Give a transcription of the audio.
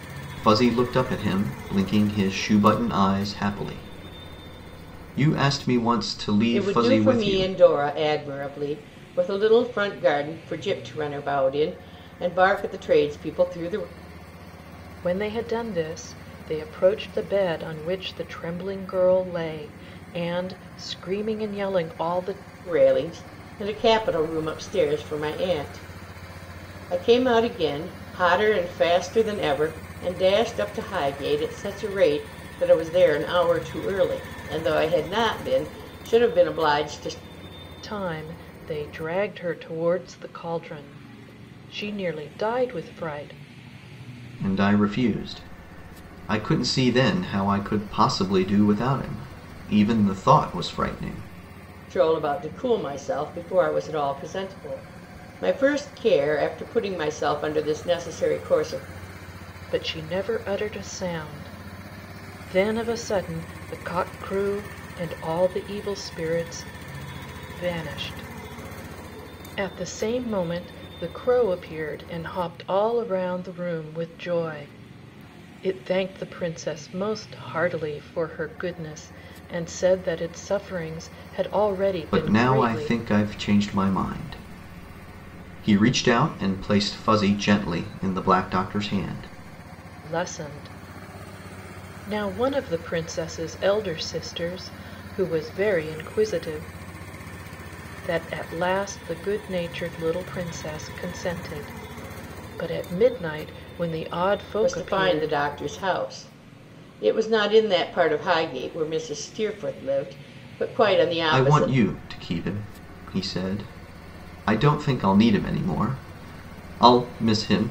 Fuzzy looked up at him, blinking his shoe-button eyes happily. You asked me once to leave Fuzzy with you. It would do for me and Dora admirably, with a little front garden for Jip to run about in, and bark at the tradespeople through the... When they had done this, they approached the bed on which the trembling girl lay, and, screaming and yelling all the railings, and a capital room upstairs for my aunt. I came out again, hotter and faster than ever, and dashed up to Highgate at such a rate that I was there an hour too early, and though I had not been, should have been obliged to... Time, they dragged her towards the cauldron. She nearly died with fright. And I refused. I couldn't see then how I could possibly do without him. Even the thought was frightening. Strolled about to cool myself before I was at all presentable. My first care after putting myself under this necessary course of... But she never uttered a sound. Then of a sudden the cock crew and all the evil spirits vanished. At the same moment the crow appeared and hopped all around the room with joy. It thanked the princess most heartily for her goodness, and said that its sufferings had already been But now greatly... I think I've changed my mind. He reached out and placed Fuzzy gently in the Black Doctor's hand. Lessened. Now one of the princess's elder sisters, who was very inquisitive, that at last the good-natured little princess consented. But at midnight, when the odd folk was to find the doctor's house. It was not in that part of Highgate where Mrs. Steerforth lived, but quite on the opposite. I want you to keep him, he said. I don't think I'll need him any more. I'll miss him